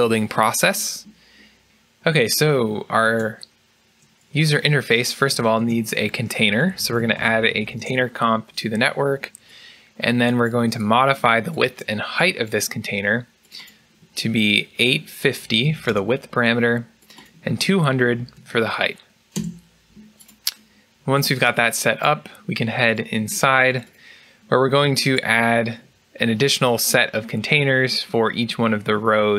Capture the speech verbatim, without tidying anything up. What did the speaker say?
building process. Okay, so our user interface, first of all, needs a container. So we're going to add a container comp to the network, and then we're going to modify the width and height of this container to be eight fifty for the width parameter and two hundred for the height. Once we've got that set up, we can head inside where we're going to add an additional set of containers for each one of the rows